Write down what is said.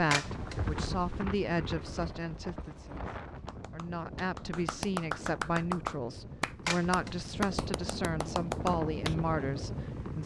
fact, which softened the edge of such antitheses, are not apt to be seen except by neutrals, who are not distressed to discern some folly in martyrs, and